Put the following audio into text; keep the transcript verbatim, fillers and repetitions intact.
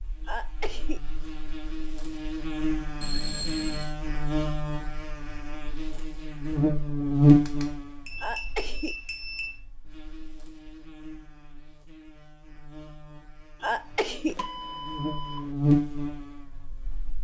Uh, uh, uh,